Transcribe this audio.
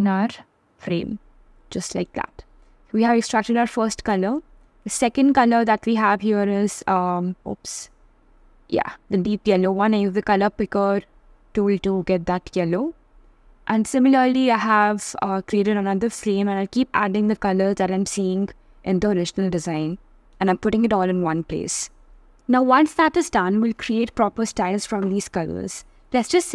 in our frame, just like that. We have extracted our first color. The second color that we have here is, the deep yellow one. I use the color picker tool to get that yellow. And similarly, I have created another frame, and I'll keep adding the colors that I'm seeing in the original design. And I'm putting it all in one place. Now, once that is done, we'll create proper styles from these colors. Let's just